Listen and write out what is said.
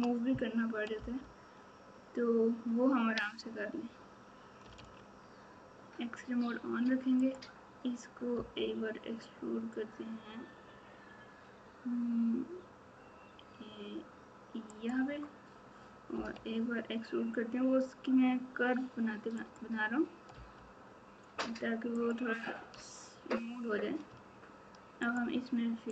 Move भी करना पड़ जाता है, तो वो हम आराम से कर लें। एक्सरे मोड ऑन रखेंगे, इसको एक बार एक्सट्रूड करते हैं यहाँ पे, और एक बार एक्सट्रूड करते हैं। वो उसकी मैं कर्व बना रहा हूँ ताकि वो थोड़ा स्मूथ हो जाए। अब हम इसमें